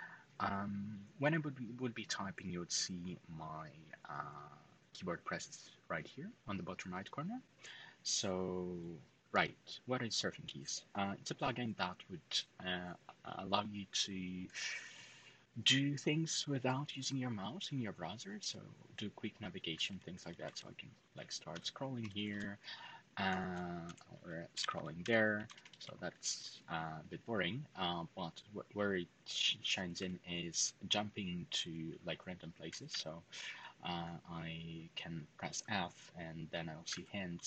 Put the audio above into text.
When I would be typing, you would see my keyboard presses right here on the bottom right corner. So, right, what is Surfing Keys? It's a plugin that would allow you to do things without using your mouse in your browser, so do quick navigation, things like that. So I can like start scrolling here or scrolling there. So that's a bit boring, but where it shines in is jumping to like random places. So I can press F and then I'll see hints